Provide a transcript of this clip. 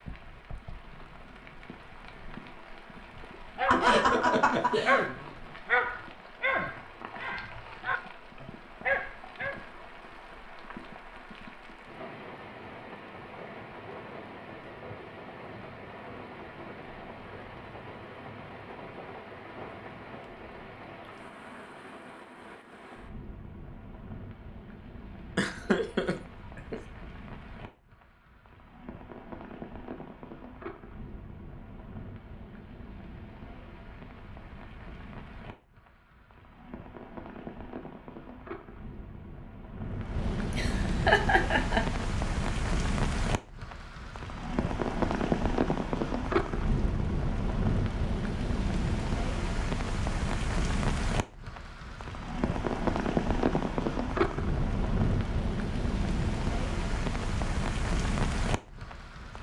(no speech)